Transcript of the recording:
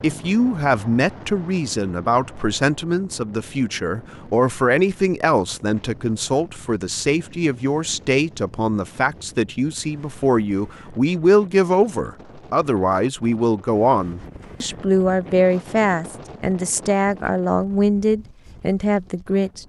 If you have met to reason about presentiments of the future, or for anything else than to consult for the safety of your state upon the facts that you see before you, we will give over. Otherwise we will go on. The fish blue are very fast, and the stag are long-winded, and have the grit